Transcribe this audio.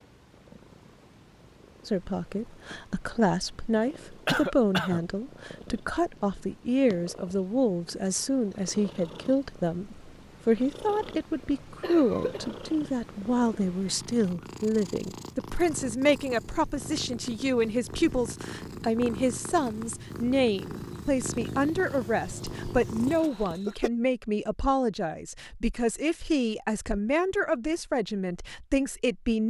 pocket, a clasp knife with a bone handle, to cut off the ears of the wolves as soon as he had killed them, for he thought it would be cruel to do that while they were still living. The prince is making a proposition to you in his his son's name. Place me under arrest, but no one can make me apologize, because if he, as commander of this regiment, thinks it be